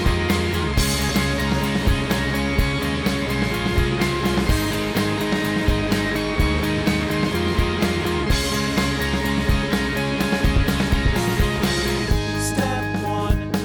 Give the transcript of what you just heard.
(no speech)